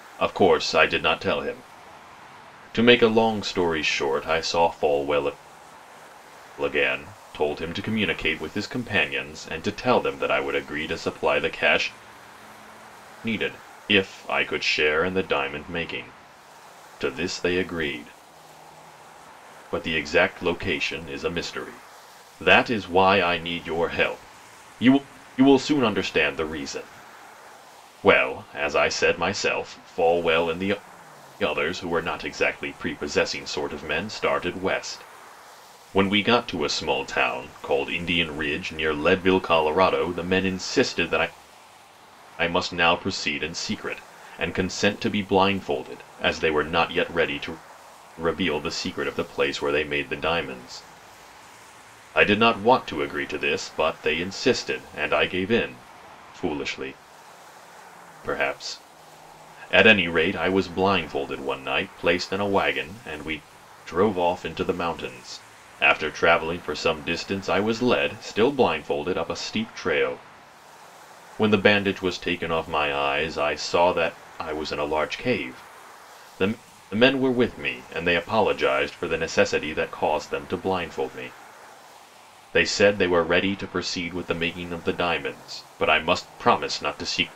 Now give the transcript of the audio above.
Of course, I did not tell him. To make a long story short, I saw Folwell again, told him to communicate with his companions, and to tell them that I would agree to supply the cash needed, if I could share in the diamond making. To this they agreed. But the exact location is a mystery. That is why I need your help. You will soon understand the reason. Well, as I said myself, Folwell and the others, who were not exactly prepossessing sort of men, started west. When we got to a small town called Indian Ridge near Leadville, Colorado, the men insisted that I must now proceed in secret, and consent to be blindfolded, as they were not yet ready to reveal the secret of the place where they made the diamonds. I did not want to agree to this, but they insisted, and I gave in, foolishly, perhaps. At any rate, I was blindfolded one night, placed in a wagon, and we drove off into the mountains. After traveling for some distance, I was led, still blindfolded, up a steep trail. When the bandage was taken off my eyes, I saw that I was in a large cave. The men were with me, and they apologized for the necessity that caused them to blindfold me. They said they were ready to proceed with the making of the diamonds, but I must promise not to seek